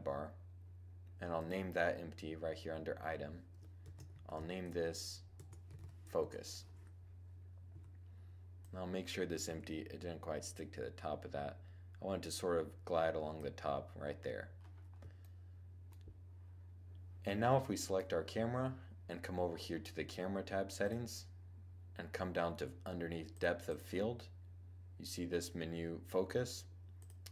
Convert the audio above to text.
bar, and I'll name that empty right here under item. I'll name this focus. I'll make sure this empty, it didn't quite stick to the top of that. I want it to sort of glide along the top right there. And now if we select our camera and come over here to the camera tab settings and come down to underneath depth of field, you see this menu focus.